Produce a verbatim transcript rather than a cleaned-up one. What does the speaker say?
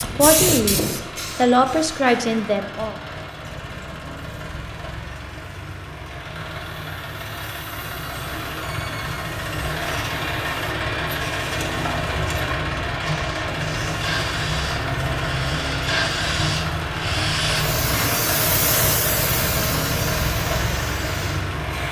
Forgeries. The law prescribes in them all.